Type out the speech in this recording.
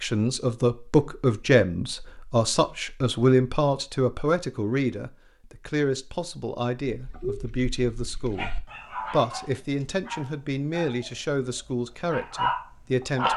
sections of the Book of Gems are such as will impart to a poetical reader the clearest possible idea of the beauty of the school. But if the intention had been merely to show the school's character, the attempt